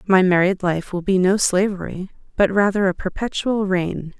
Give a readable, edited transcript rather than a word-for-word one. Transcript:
My married life will be no slavery, but rather a perpetual reign,